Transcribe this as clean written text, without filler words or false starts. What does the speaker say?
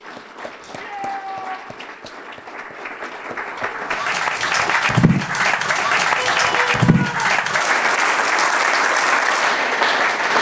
(no speech)